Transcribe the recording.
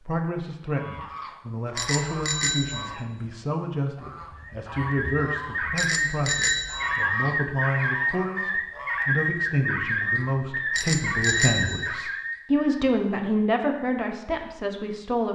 Progress is threatened when the less social institutions can be so adjusted as to reverse the present process of multiplying the poorest and of extinguishing the most capable of families. He was doing that he never heard our steps as we stole